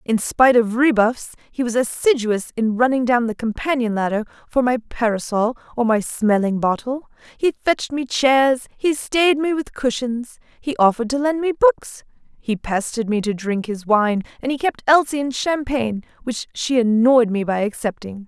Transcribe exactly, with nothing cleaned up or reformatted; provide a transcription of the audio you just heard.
In spite of rebuffs, he was assiduous in running down the companion ladder for my parasol or my smelling bottle. He fetched me chairs, he stayed me with cushions, he offered to lend me books. He pestered me to drink his wine, and he kept Elsie in champagne, which she annoyed me by accepting.